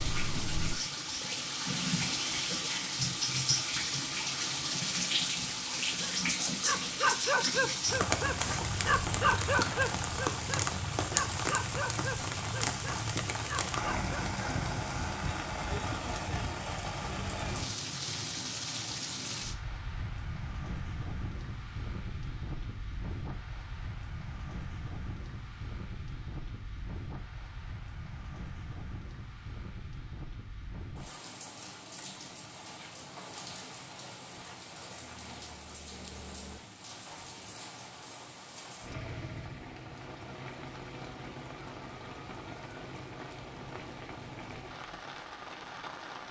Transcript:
(no speech)